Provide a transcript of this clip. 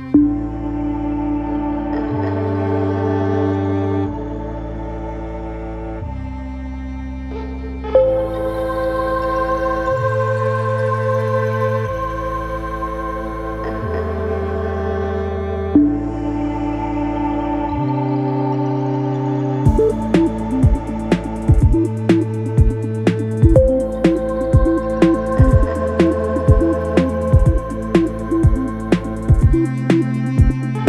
(no speech)